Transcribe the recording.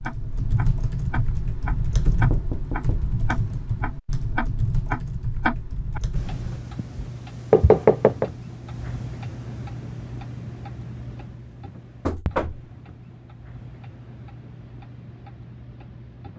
(no speech)